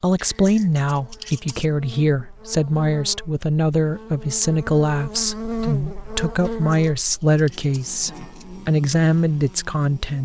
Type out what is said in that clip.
"I'll explain now, if you care to hear," said Myers with another of his cynical laughs, and took up Myers' letter case and examined its contents.